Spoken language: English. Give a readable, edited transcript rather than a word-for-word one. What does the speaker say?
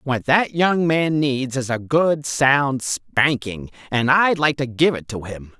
What that young man needs is a good, sound spanking, and I'd like to give it to him.